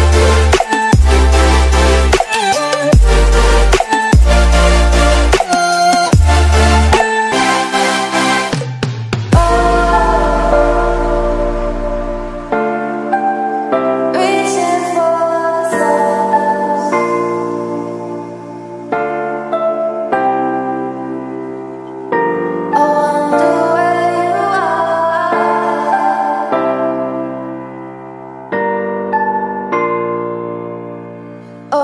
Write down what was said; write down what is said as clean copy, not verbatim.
(no speech)